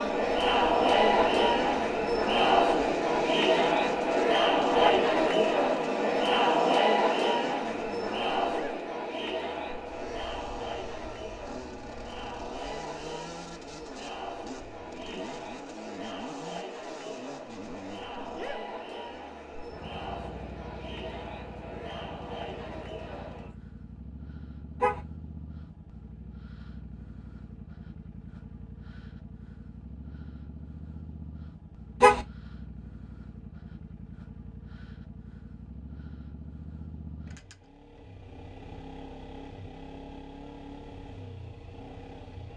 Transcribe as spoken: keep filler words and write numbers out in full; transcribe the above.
(no speech)